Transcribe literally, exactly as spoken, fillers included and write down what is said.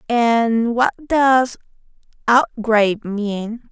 And what does upgrade mean?